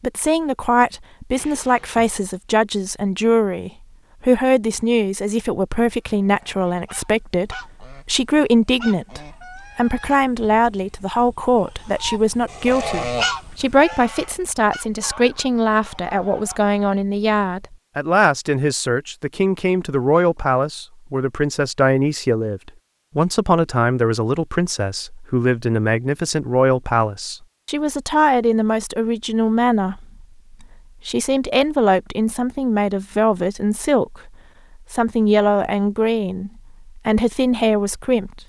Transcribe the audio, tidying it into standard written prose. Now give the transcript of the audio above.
But seeing the quiet, business-like faces of judges and jury, who heard this news as if it were perfectly natural and expected, she grew indignant and proclaimed loudly to the whole court that she was not guilty. She broke by fits and starts into screeching laughter at what was going on in the yard. At last, in his search, the king came to the royal palace where the Princess Dionysia lived. Once upon a time there was a little princess who lived in a magnificent royal palace. She was attired in the most original manner. She seemed enveloped in something made of velvet and silk, something yellow and green, and her thin hair was crimped.